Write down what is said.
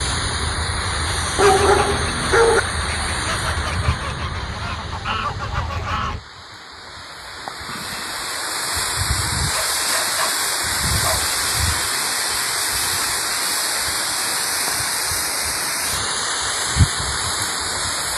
(no speech)